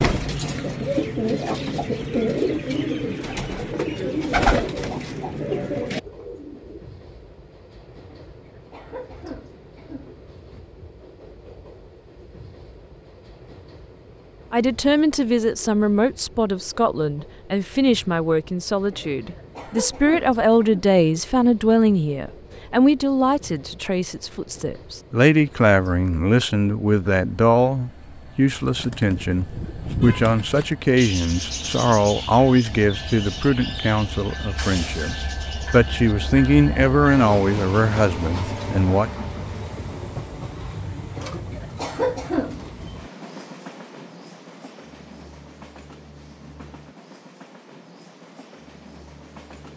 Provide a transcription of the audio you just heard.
I determined to visit some remote spot of Scotland and finish my work in solitude. The spirit of elder days found a dwelling here, and we delighted to trace its footsteps. Lady Clavering listened with that dull, useless attention which on such occasions sorrow always gives to the prudent counsel of friendship. But she was thinking ever and always of her husband, and what